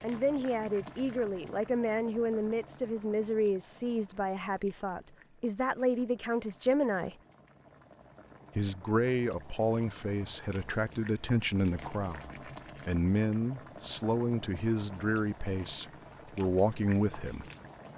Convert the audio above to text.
And then he added eagerly, like a man who in the midst of his misery is seized by a happy thought, "Is that lady the Countess Gemini?" His gray, appalling face had attracted attention in the crowd, and men, slowing to his dreary pace, were walking with him.